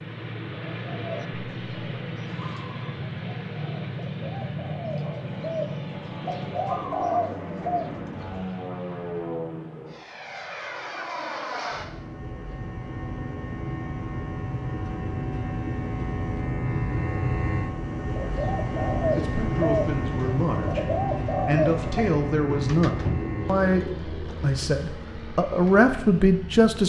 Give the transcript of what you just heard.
And of tail there was none. Why, I said, a raft would be just as